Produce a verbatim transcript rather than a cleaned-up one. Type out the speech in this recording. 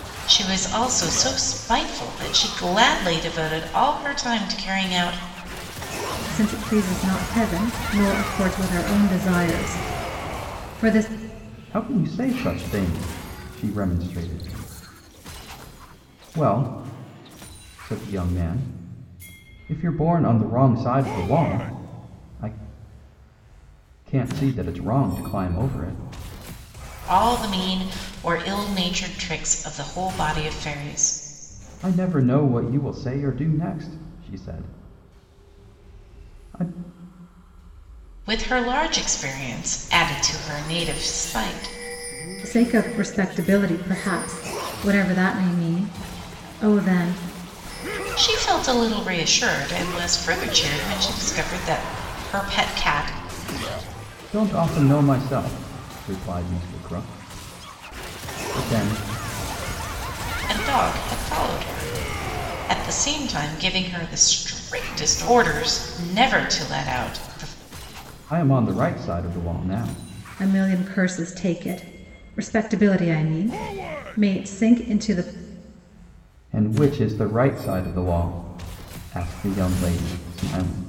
She was also so spiteful that she gladly devoted all her time to carrying out, since it pleases not heaven, nor accords with our own desires. For this... How can you say such things? She remonstrated. Well, said the young man, if you're born on the wrong side of the wall, I can't see that it's wrong to climb over it. All the mean or ill-natured tricks of the whole body of fairies. I never know what you will say or do next, she said. I... With her large experience added to her native spite. For the sake of respectability, perhaps, whatever that may mean. Oh, then. She felt a little reassured and was further cheered when she discovered that her pet cat... Don't often know myself, replied Mister Crook. But then... a dog had followed her, at the same time giving her the strictest orders never to let out the... I am on the right side of the wall now. A million curses take it. Respectability, I mean. May it sink into the... And which is the right side of the wall? Asked the young lady, smiling.